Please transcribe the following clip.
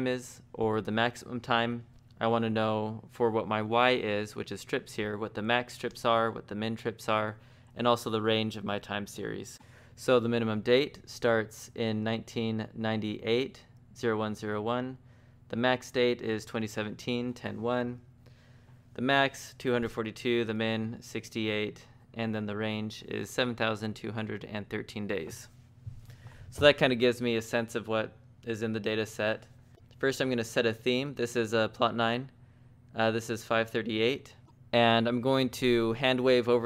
is, or the maximum time. I want to know for what my y is, which is trips here, what the max trips are, what the min trips are, and also the range of my time series. So the minimum date starts in 1998, 0101. The max date is 2017, 10/1. The max, 242, the min, 68, and then the range is 7,213 days. So that kind of gives me a sense of what is in the data set. First, I'm going to set a theme. This is plot 9. This is 538. And I'm going to hand wave over